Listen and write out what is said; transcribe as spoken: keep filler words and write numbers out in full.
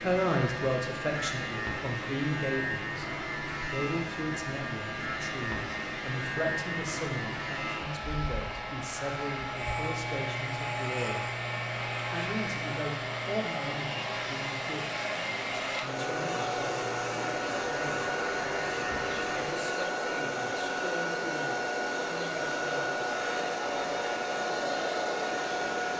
Her eyes dwelt affectionately upon Green Gables, glowing through its network of trees and reflecting the sunlight back from its windows in several little coruscations of glory. I mean to devote all my energy to doing good to it, turning it better. It is swept through by squalls below, coming back above.